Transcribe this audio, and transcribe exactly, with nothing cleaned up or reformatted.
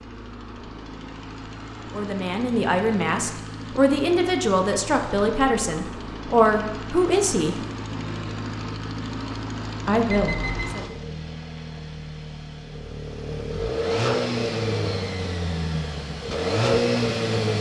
Or the man in the iron mask? Or the individual that struck Billy Patterson? Or who is he? I will.